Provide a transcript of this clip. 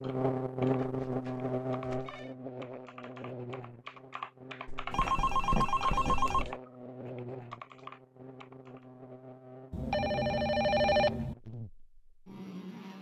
(no speech)